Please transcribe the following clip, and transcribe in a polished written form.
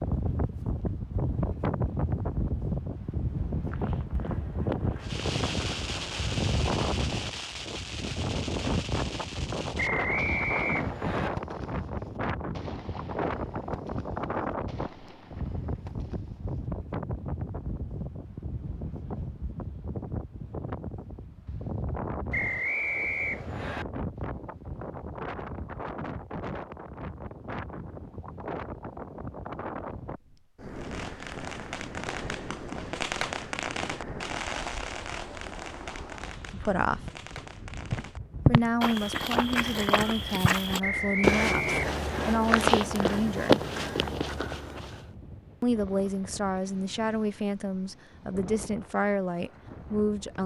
Put off. For now, we must plunge into the water cavern on our floating raft, and always facing danger. Only the blazing stars and the shadowy phantoms of the distant firelight moved